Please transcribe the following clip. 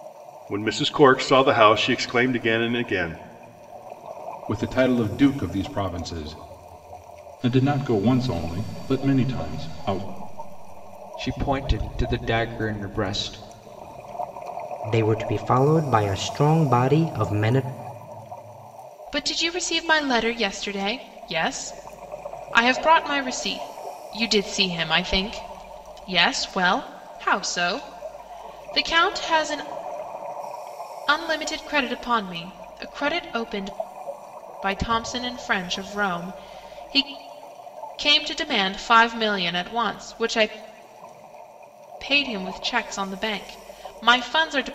When Mrs. Cork saw the house, she exclaimed again and again, "With the title of Duke of these provinces," and did not go once only, but many times, out. She pointed to the dagger in her breast. They were to be followed by a strong body of men at... But did you receive my letter yesterday? Yes? I have brought my receipt. You did see him, I think. Yes, well, how so? The Count has an unlimited credit upon me, a credit opened by Thompson and French of Rome. He came to demand 5 million at once, which I paid him with checks on the bank. My funds are